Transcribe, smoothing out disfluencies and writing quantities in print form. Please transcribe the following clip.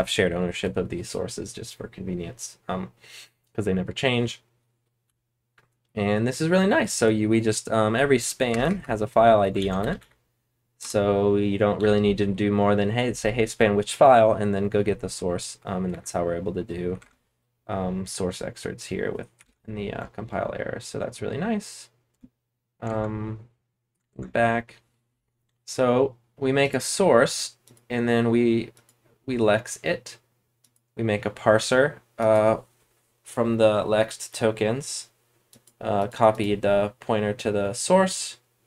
shared ownership of these sources just for convenience, because they never change. And this is really nice. So we just, every span has a file ID on it. So you don't really need to do more than, hey, say, hey, span which file, and then go get the source. And that's how we're able to do source excerpts here in the compile error. So that's really nice. Back. So we make a source, and then we lex it. We make a parser from the lexed tokens. Copy the pointer to the source,